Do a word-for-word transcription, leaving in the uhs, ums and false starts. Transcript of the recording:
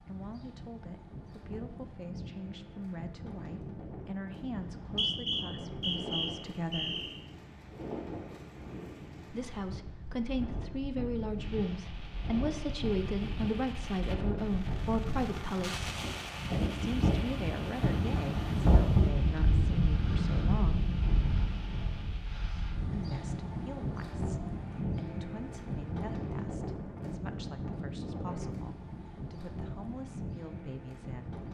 and while he told it, her beautiful face changed from red to white, and her hands closely clasped themselves together. This house contained three very large rooms, and was situated on the right side of her own, or private palace. It seems to me they are rather gay, as though they have not seen you for so long. A nest of field mice, and twins made another nest, as much like the first as possible, to put the homeless field babies in.